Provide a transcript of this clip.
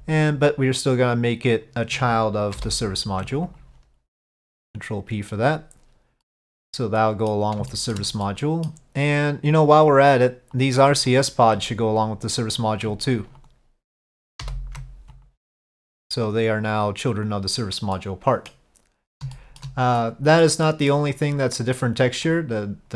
but we're still going to make it a child of the service module. Control P for that. So that'll go along with the service module. And you know, while we're at it, these RCS pods should go along with the service module too. So they are now children of the service module part. That is not the only thing that's a different texture. The